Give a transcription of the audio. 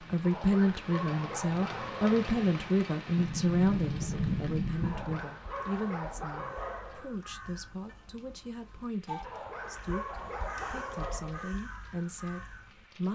A repellent river in itself, a repellent river in its surroundings, a repellent river, even in its name. Approached the spot to which he had pointed, stooped, picked up something, and said,